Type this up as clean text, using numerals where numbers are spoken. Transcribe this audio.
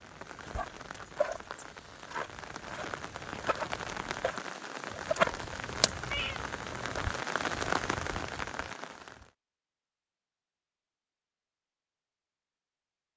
(no speech)